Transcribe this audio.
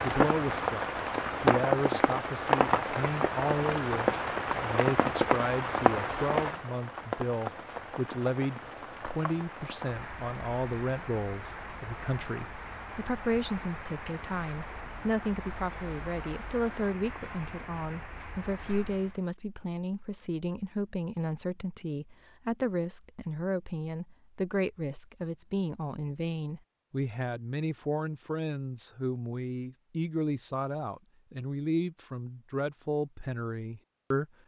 The blow was struck. The aristocracy obtained all they wished, and they subscribed to a 12-month bill which levied 20% on all the rent rolls of the country. The preparations must take their time. Nothing could be properly ready till the third week were entered on, and for a few days they must be planning, proceeding, and hoping in uncertainty, at the risk, in her opinion, the great risk of its being all in vain. We had many foreign friends whom we eagerly sought out, and relieved from dreadful penury.